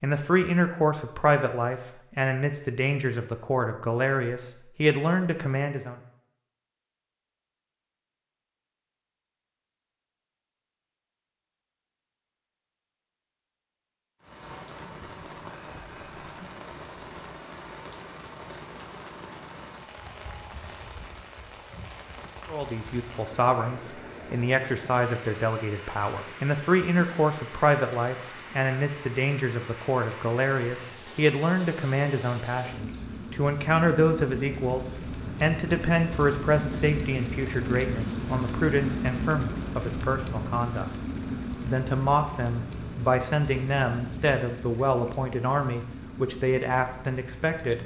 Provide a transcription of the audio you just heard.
In the free intercourse of private life, and amidst the dangers of the court of Galerius, he had learned to command his own control these youthful sovereigns in the exercise of their delegated power. In the free intercourse of private life, and amidst the dangers of the court of Galerius, he had learned to command his own passions, to encounter those of his equals, and to depend for his present safety and future greatness on the prudence and firmness of his personal conduct, than to mock them by sending them instead of the well-appointed army which they had asked and expected.